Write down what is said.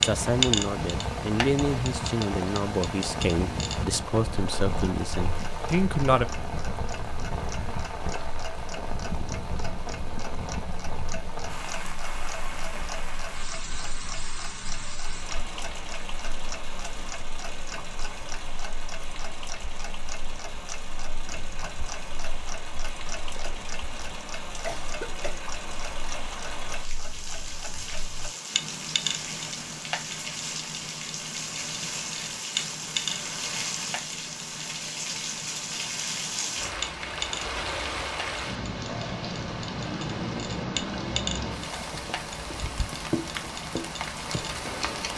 Sir Simon nodded, and leaning his chin on the knob of his cane, disposed himself to listen. Dean could not have...